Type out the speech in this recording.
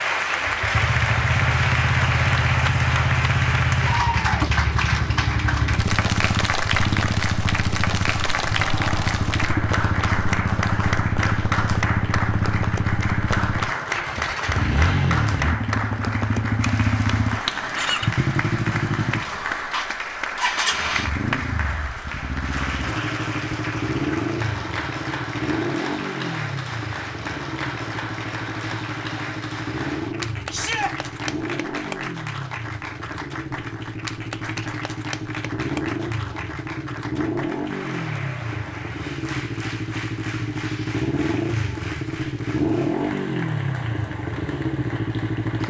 (no speech)